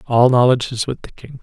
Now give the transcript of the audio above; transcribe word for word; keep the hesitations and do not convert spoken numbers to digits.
All knowledge is with the king.